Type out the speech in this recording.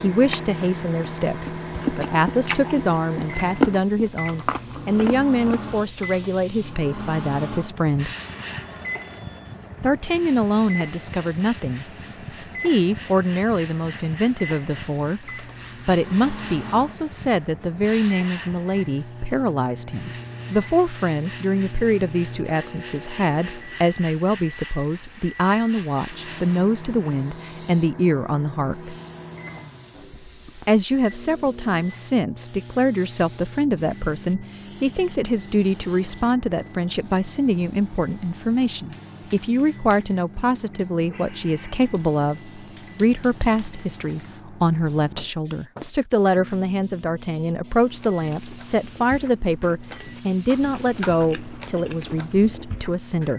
He wished to hasten their steps, but Athos took his arm and passed it under his own, and the young man was forced to regulate his pace by that of his friend. D'Artagnan alone had discovered nothing. He, ordinarily the most inventive of the four, but it must be also said that the very name of Milady paralyzed him. The four friends, during the period of these two absences, had, as may well be supposed, the eye on the watch, the nose to the wind, and the ear on the hark. As you have several times since declared yourself the friend of that person, he thinks it his duty to respond to that friendship by sending you important information. If you require to know positively what she is capable of, read her past history on her left shoulder. Athos took the letter from the hands of D'Artagnan, approached the lamp, set fire to the paper, and did not let go till it was reduced to a cinder.